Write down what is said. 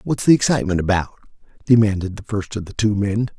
"What's the excitement about?" demanded the first of the two men.